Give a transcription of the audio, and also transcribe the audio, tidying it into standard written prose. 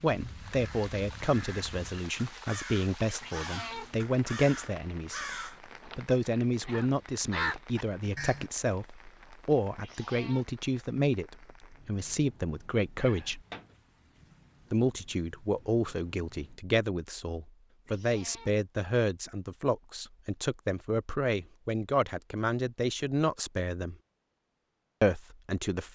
When, therefore, they had come to this resolution, as being best for them, they went against their enemies. But those enemies were not dismayed, either at the attack itself, or at the great multitudes that made it, and received them with great courage. The multitude were also guilty, together with Saul, for they spared the herds and the flocks, and took them for a prey, when God had commanded they should not spare them. Earth, and to the